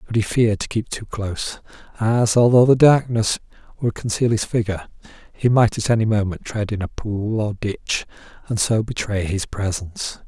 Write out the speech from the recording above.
but he feared to keep too close, as, although the darkness would conceal his figure, he might at any moment tread in a pool or ditch, and so betray his presence.